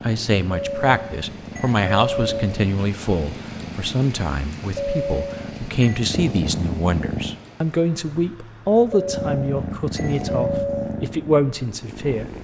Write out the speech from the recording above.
I say much practice, for my house was continually full for some time with people who came to see these new wonders. I'm going to weep all the time you're cutting it off, if it won't interfere.